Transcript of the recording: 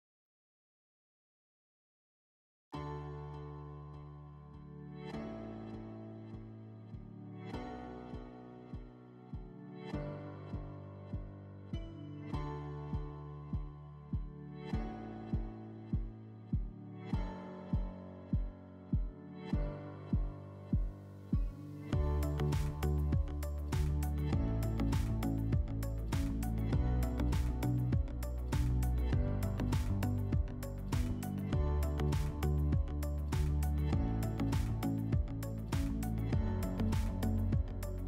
(no speech)